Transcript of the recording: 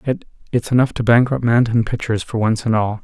It's enough to bankrupt Manton Pictures for once and all.